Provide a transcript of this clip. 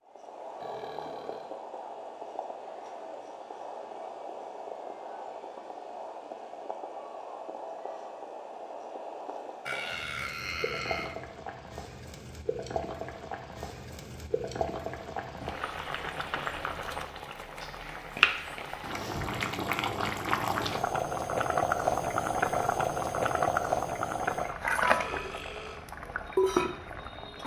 (no speech)